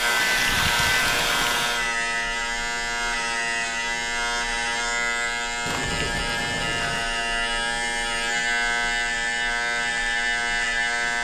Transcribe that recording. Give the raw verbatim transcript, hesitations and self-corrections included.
(no speech)